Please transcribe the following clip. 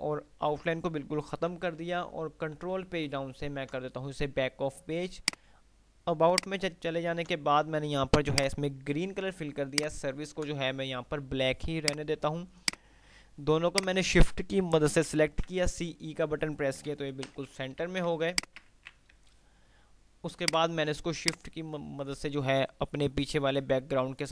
और आउटलाइन को बिल्कुल ख़त्म कर दिया और कंट्रोल पेज डाउन से मैं कर देता हूँ इसे बैक ऑफ पेज। अबाउट में चले जाने के बाद मैंने यहाँ पर जो है इसमें ग्रीन कलर फिल कर दिया। सर्विस को जो है मैं यहाँ पर ब्लैक ही रहने देता हूँ। दोनों को मैंने शिफ्ट की मदद से सिलेक्ट किया, CE का बटन प्रेस किया तो ये बिल्कुल सेंटर में हो गए। उसके बाद मैंने इसको शिफ्ट की मदद से जो है अपने पीछे वाले बैकग्राउंड के